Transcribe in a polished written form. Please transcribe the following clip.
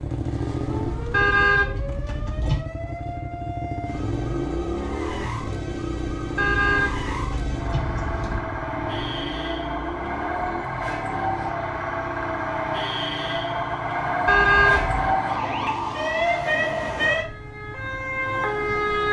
(no speech)